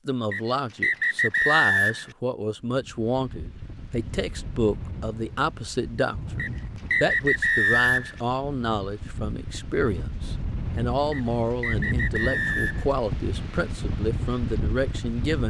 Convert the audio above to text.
system of logic supplies what was much wanted, a textbook of the opposite doctrine, that which derives all knowledge from experience, and all moral and intellectual qualities principally from the direction given